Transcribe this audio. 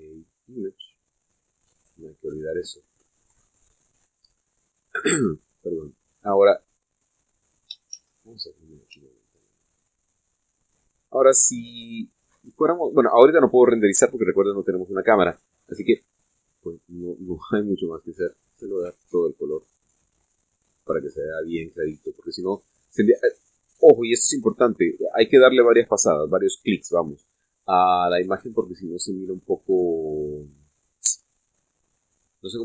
image. No hay que olvidar eso. Perdón. Ahora, vamos a poner aquí. Ahora, si fuéramos... Bueno, ahorita no puedo renderizar porque recuerden no tenemos una cámara. Así que, pues, no hay mucho más que hacer. Se lo da todo el color para que se vea bien clarito. Porque si no... Ojo, y esto es importante. Hay que darle varias pasadas, varios clics, vamos, a la imagen porque si no se mira un poco...